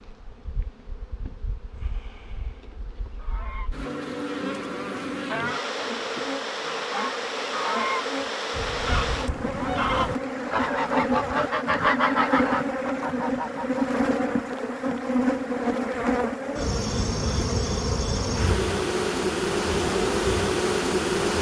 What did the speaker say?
(no speech)